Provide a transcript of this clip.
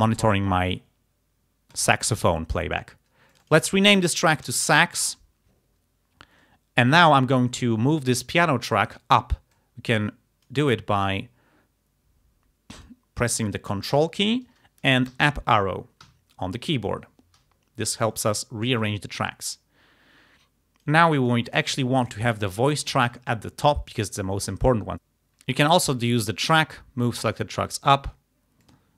monitoring my saxophone playback. Let's rename this track to sax. And now I'm going to move this piano track up. We can do it by pressing the Control key and up arrow on the keyboard. This helps us rearrange the tracks. Now we might actually want to have the voice track at the top because it's the most important one. You can also use the track, move selected tracks up,